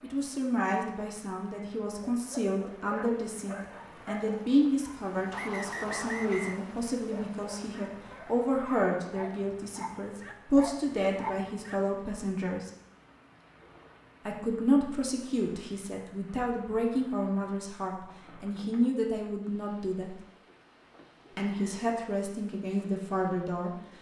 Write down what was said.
It was surmised by some that he was concealed under the seat and that being discovered he was for some reason, possibly because he had overheard their guilty secrets, put to death by his fellow passengers. I could not prosecute, he said, without breaking our mother's heart, and he knew that I would not do that. And his head resting against the farther door,